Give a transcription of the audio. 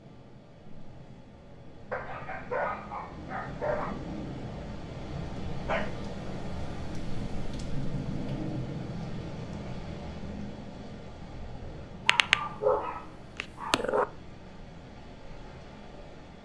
(no speech)